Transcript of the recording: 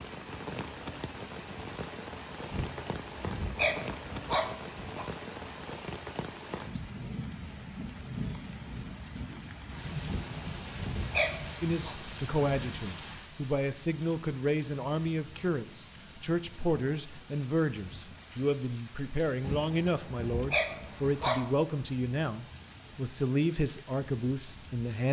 Venus the Coadjutor, who by a signal could raise an army of curates, church porters, and vergers. You have been preparing long enough, my lord, for it to be welcome to you now, was to leave his arquebus in the hands